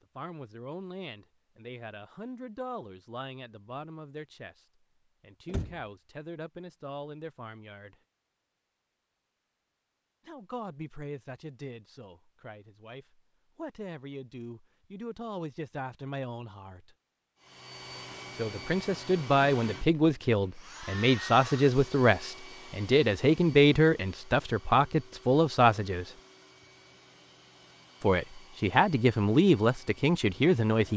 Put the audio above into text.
The farm was their own land, and they had $100 lying at the bottom of their chest, and 2 cows tethered up in a stall in their farmyard. "Now God be praised that you did so!" cried his wife. "Whatever you do it always just after my own heart." So the Princess stood by when the pig was killed, and made sausages with the rest, and did as Hacon bade her, and stuffed her pockets full of sausages. For she had to give him leave lest the king should hear the noise he